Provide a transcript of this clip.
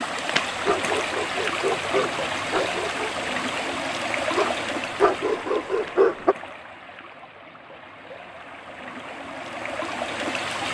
(no speech)